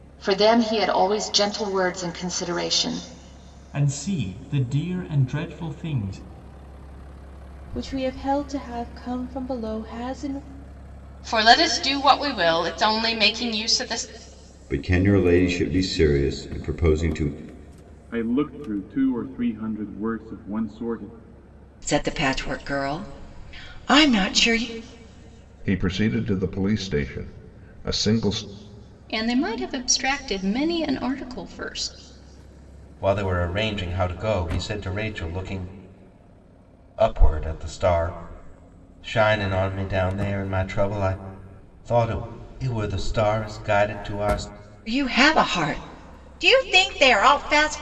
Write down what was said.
For them he had always gentle words and consideration. And see the dear and dreadful things which we have held to have come from below has in... For let us do what we will, it's only making use of this... But can your ladyship be serious in proposing to... I looked through 200 or 300 works of one sort. Said the Patchwork Girl. I'm not sure you... He proceeded to the police station. A single... And they might have abstracted many an article first. While they were arranging how to go, he said to Rachel, looking upward at the star, shining on me down there in my trouble, I thought it were the stars guided to our... You have a heart. Do you think they are all fast